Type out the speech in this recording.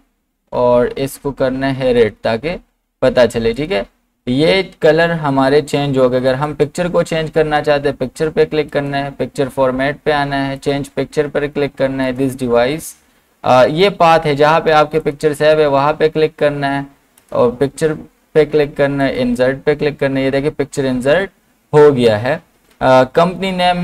और इसको करना है रेड ताकि पता चले। ठीक है, ये कलर हमारे चेंज हो गए। अगर हम पिक्चर को चेंज करना चाहते हैं, पिक्चर पे क्लिक करना है, पिक्चर फॉर्मेट पे आना है, चेंज पिक्चर पर क्लिक करना है, दिस डिवाइस, ये पाथ है जहाँ पे आपके पिक्चर सेव है वहाँ पे क्लिक करना है और पिक्चर पे क्लिक करना है, इंसर्ट पे क्लिक करना है। ये देखिए पिक्चर इंसर्ट हो गया है। Company name